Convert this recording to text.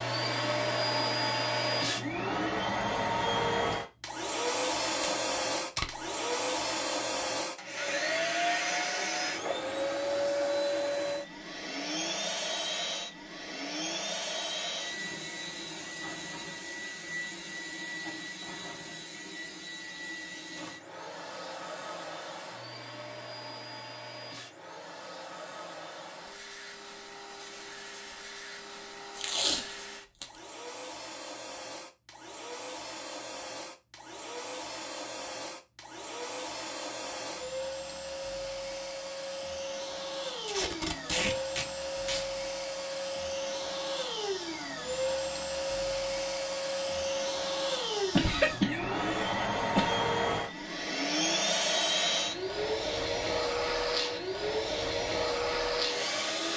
(no speech)